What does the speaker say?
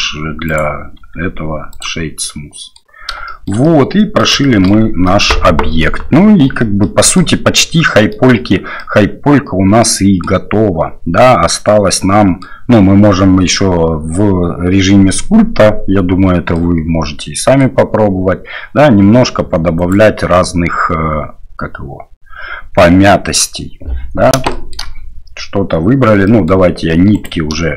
для этого Shade Smooth. Вот, и прошили мы наш объект. Ну и как бы по сути почти хайполька у нас и готова. Да, осталось нам, ну мы можем еще в режиме скульпта, я думаю, это вы можете и сами попробовать, да, немножко подобавлять разных, помятостей, да. Что-то выбрали, ну давайте я нитки уже